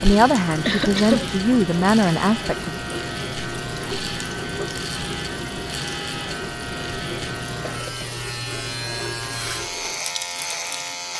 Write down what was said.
On the other hand, he presents to you the manner and aspect of